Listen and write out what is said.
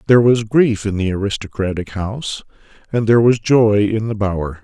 There was grief in the aristocratic house, and there was joy in the bower.